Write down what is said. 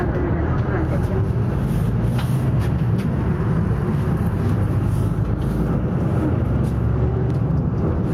(no speech)